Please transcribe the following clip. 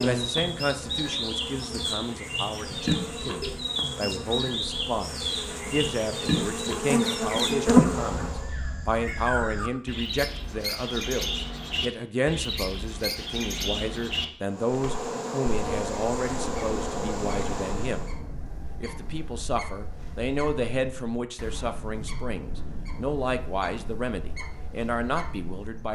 It has the same constitution which gives the commons a power to choose the king by withholding the supplies. It gives afterwards the king the power to issue the commons by empowering him to reject their other bills. It again supposes that the king is wiser than those whom it has already supposed to be wiser than him. If the people suffer, they know the head from which their suffering springs, know likewise the remedy, and are not bewildered by